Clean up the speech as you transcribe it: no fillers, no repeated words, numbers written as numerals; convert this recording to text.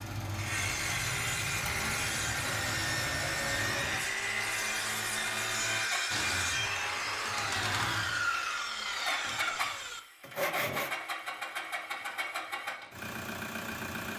(no speech)